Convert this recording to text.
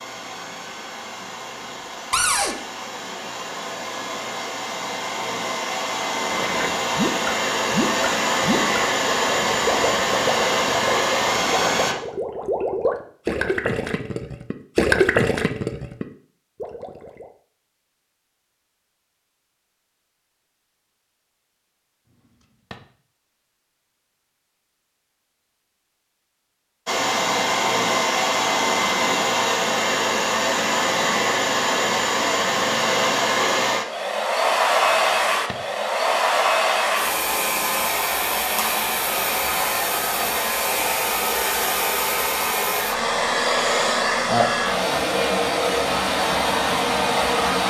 (no speech)